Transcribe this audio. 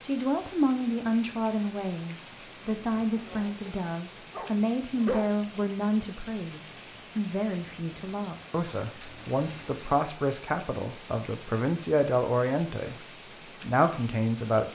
She dwelt among the untrodden ways, beside the springs of doves, a maid whom there were none to praise, and very few to love. Osa, once the prosperous capital of the Provincia del Oriente, now contains about